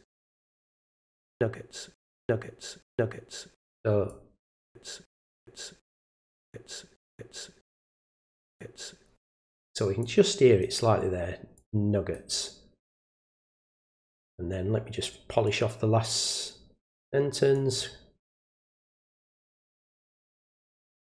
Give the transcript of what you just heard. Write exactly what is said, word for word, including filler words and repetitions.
nuggets, nuggets, nuggets, nuggets, nuggets, nuggets, nuggets, nuggets. So we can just steer it slightly there, nuggets. And then let me just polish off the last sentence.